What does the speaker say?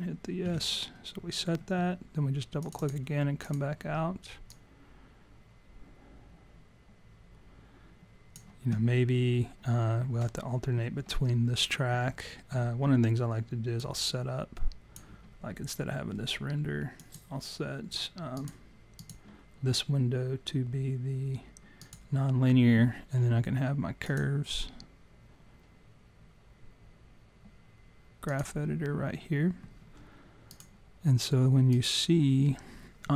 hit the yes. So we set that, then we just double click again and come back out. You know, maybe we'll have to alternate between this track. One of the things I like to do is I'll set up, like instead of having this render, I'll set this window to be the non-linear, and then I can have my curves graph editor right here. And so when you see